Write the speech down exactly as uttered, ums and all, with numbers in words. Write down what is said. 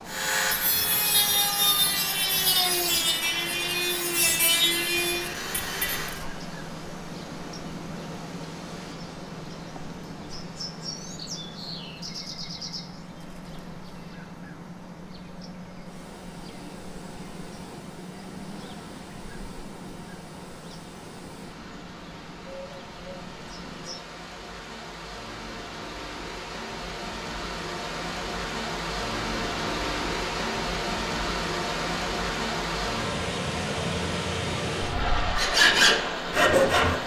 (no speech)